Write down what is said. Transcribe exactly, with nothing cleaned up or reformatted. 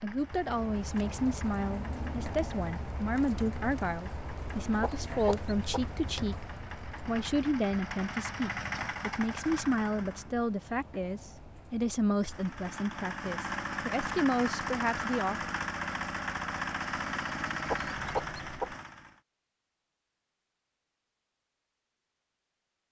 A group that always makes me smile is this one, Marmaduke Argyle. His mouth is full from cheek to cheek, why should he then attempt to speak? It makes me smile, but still the fact is, it is a most unpleasant practice. For Eskimos, perhaps the off